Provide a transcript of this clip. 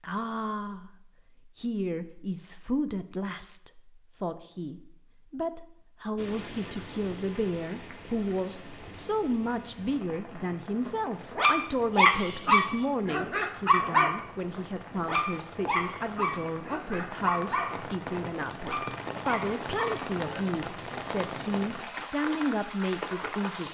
"Ah, here is food at last," thought he. But how was he to kill the bear, who was so much bigger than himself? "I tore my coat this morning," he began, when he had found her sitting at the door of her house eating an apple. "Father, clemency of me," said he, standing up naked in his